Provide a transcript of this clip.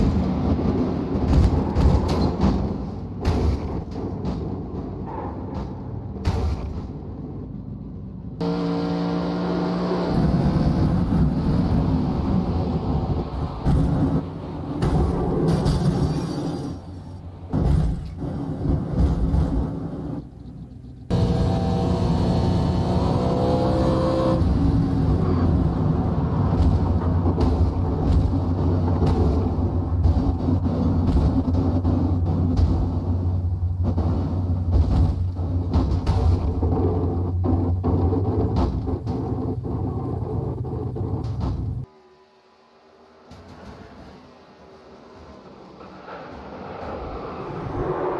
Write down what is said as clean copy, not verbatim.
(no speech)